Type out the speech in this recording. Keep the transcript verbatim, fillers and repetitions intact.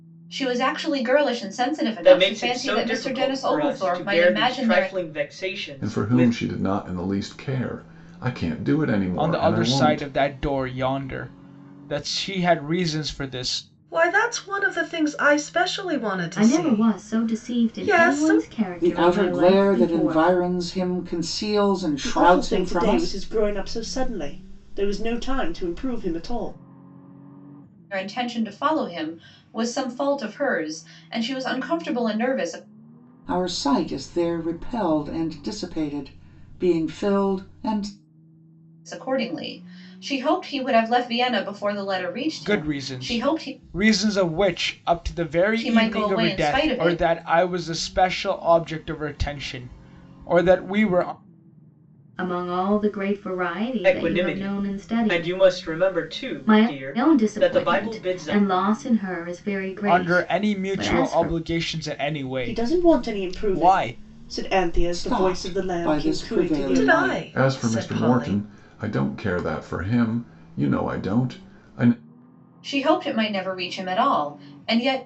She was actually girlish and sensitive enough to fancy so that Mister Dennis Oglethorpe might imagine their trifling vexations, and for whom with... she did not in the least care. I can't do it anymore. On the other side of that door yonder, that she had reasons for this. Why, that's one of the things I specially wanted to I see. I never was so deceived in yes, anyone's character. The outer glare that environs him conceals and shrouds him from us. The awful thing today was his growing up so suddenly. There was no time to improve him at all. Her intention to follow him was some fault of hers, and she was uncomfortable and nervous. Our sight is there repelled and dissipated, being filled and... accordingly. She hoped he would have left Vienna before the letter reached him. Good reasons. She hoped he... Reasons of which, up to the very evening of her death, or that I was a special object of her attention, or that we were... among all the great variety that you have known and studied. And you must remember, too, my dear, own disappointment that the Bible bids and loss in her is very great. Under any mutual obligations in any way. He doesn't want any improvement. Why? Said Antheus, the voice of the Lamb. Did I? As for Mister Morton, I don't care that for him. You know I don't. I... She hoped it might never reach him at all, and yet